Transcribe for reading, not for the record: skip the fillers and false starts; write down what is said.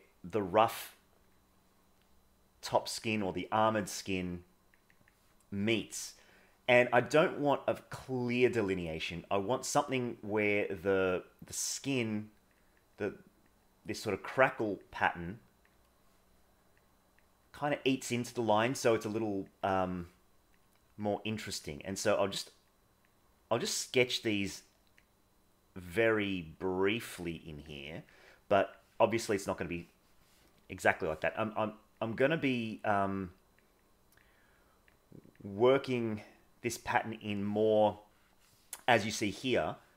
the rough top skin or the armored skin meets. And I don't want a clear delineation. I want something where the skin, this sort of crackle pattern, kind of eats into the line, so it's a little more interesting. And so I'll just sketch these very briefly in here, but obviously it's not going to be exactly like that. I'm going to be working this pattern in more, as you see here,